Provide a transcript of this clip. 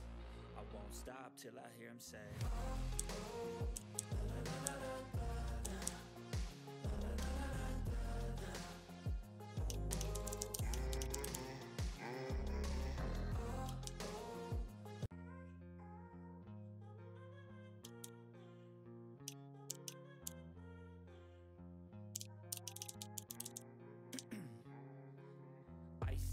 I won't stop till I hear him say,